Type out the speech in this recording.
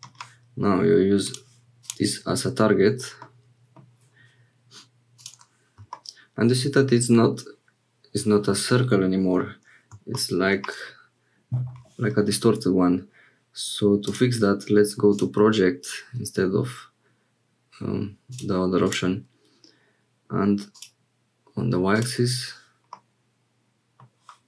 Now you use this as a target, and you see that it's not a circle anymore. It's like a distorted one. So to fix that, let's go to project instead of the other option, and on the y-axis